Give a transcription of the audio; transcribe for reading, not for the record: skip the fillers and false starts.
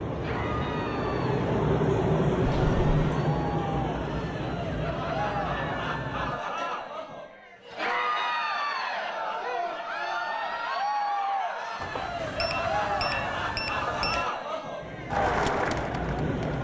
(no speech)